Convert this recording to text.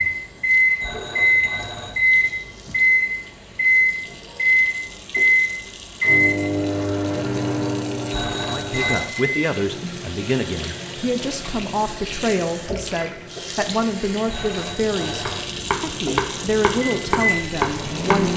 With the others and begin again. He had just come off the trail, he said, at one of the North River ferries. Hecky, there is little telling them, one